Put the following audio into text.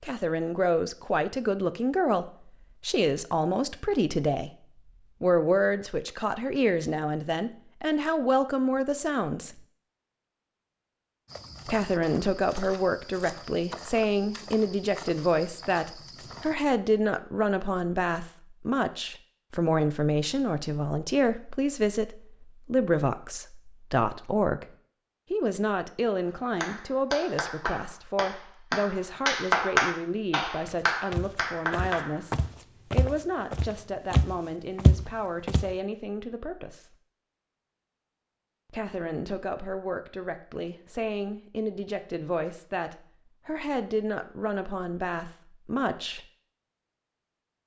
Catherine grows quite a good-looking girl. She is almost pretty to-day," were words which caught her ears now and then, and how welcome were the sounds! Catherine took up her work directly, saying in a dejected voice that her head did not run upon Bath much. For more information or to volunteer, please visit LibriVox.org. He was not ill-inclined to obey this request, for, though his heart was greatly relieved by such unlooked-for mildness, it was not just at that moment in his power to say anything to the purpose. Catherine took up her work directly, saying in a dejected voice that her head did not run upon Bath much.